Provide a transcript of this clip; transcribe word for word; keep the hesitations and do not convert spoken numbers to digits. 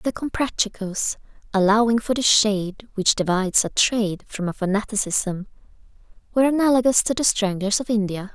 The Comprachicos, allowing for the shade which divides a trade from a fanaticism, were analogous to the Stranglers of India.